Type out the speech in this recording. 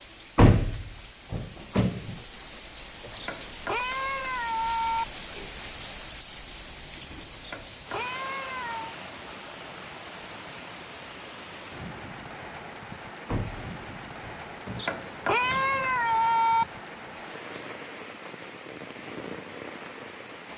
(no speech)